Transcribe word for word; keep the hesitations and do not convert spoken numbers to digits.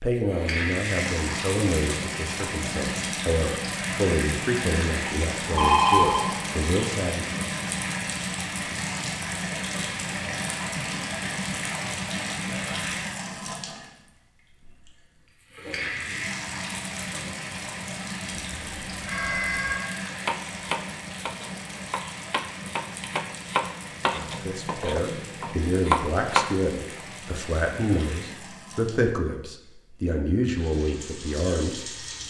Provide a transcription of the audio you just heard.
Peggy and I may not have been so amazed at this circumstance, however, fully pretending that we not so sure. The real tragedy. This pair, figure in black skin, the flattened nose, the thick lips, the unusual length of the arms,